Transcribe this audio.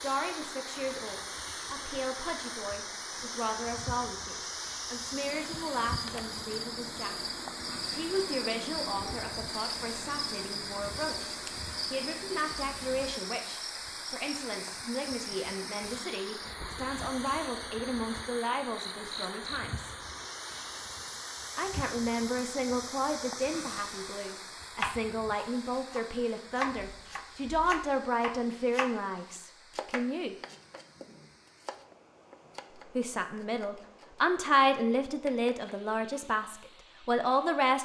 Dory was 6 years old. A pale, pudgy boy with rather a sallow face and smears of molasses on the sleeve of his jacket. He was the original author of the plot for assassinating the Royal Brothers. He had written that declaration which, for insolence, malignity and mendacity, stands unrivaled even amongst the rivals of those stormy times. I can't remember a single cloud that dimmed the happy blue, a single lightning bolt or peal of thunder to daunt their bright unfearing lives. Can you? Who sat in the middle, untied and lifted the lid of the largest basket, while all the rest